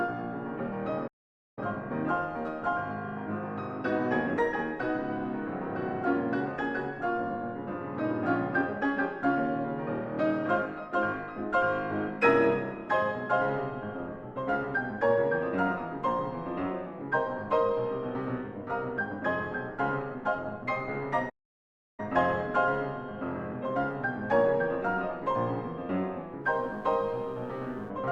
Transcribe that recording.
(no speech)